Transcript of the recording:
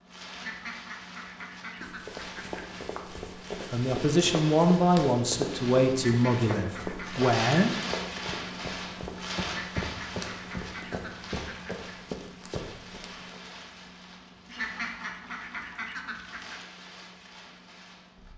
And the opposition one by one slipped away to Mogilev, where